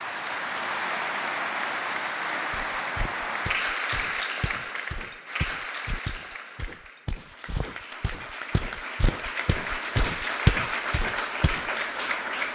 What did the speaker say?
(no speech)